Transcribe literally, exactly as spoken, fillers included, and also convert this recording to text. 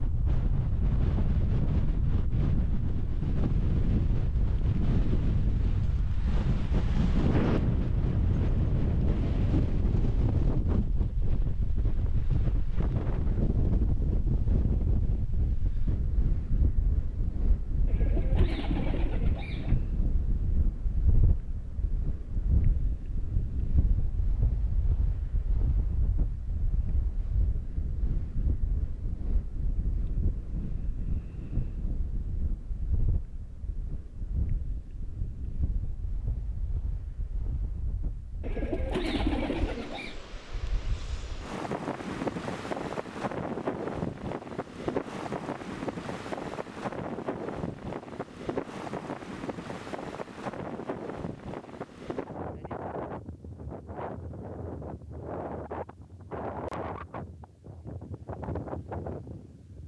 (no speech)